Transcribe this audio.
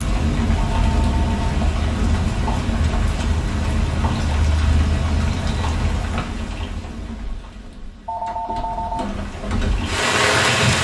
(no speech)